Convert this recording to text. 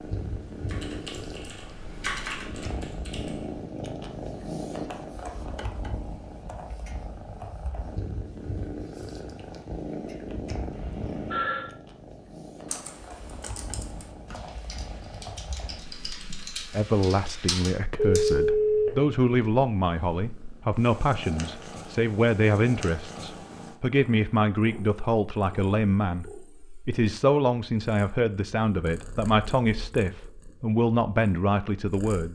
Everlastingly accursed. Those who live long, my Holly, have no passions, save where they have interests. Forgive me if my Greek doth halt like a lame man. It is so long since I have heard the sound of it, that my tongue is stiff, and will not bend rightly to the words.